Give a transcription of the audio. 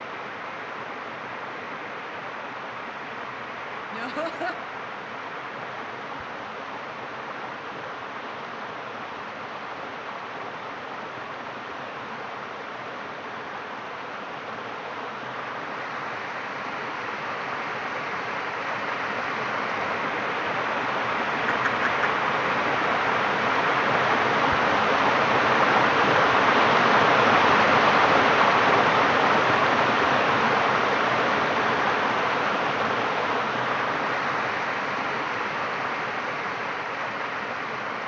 No.